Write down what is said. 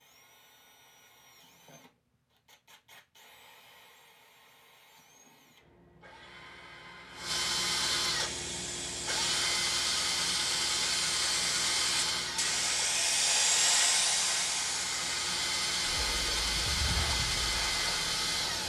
(no speech)